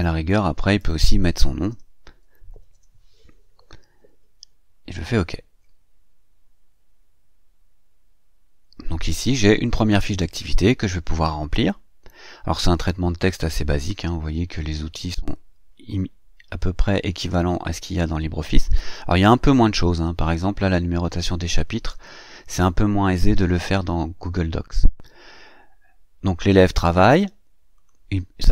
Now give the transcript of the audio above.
À la rigueur, après, il peut aussi mettre son nom. Et je fais OK. Donc ici, j'ai une première fiche d'activité que je vais pouvoir remplir. Alors c'est un traitement de texte assez basique, hein. Vous voyez que les outils sont à peu près équivalents à ce qu'il y a dans LibreOffice. Alors il y a un peu moins de choses, hein. Par exemple là la numérotation des chapitres, c'est un peu moins aisé de le faire dans Google Docs. Donc l'élève travaille,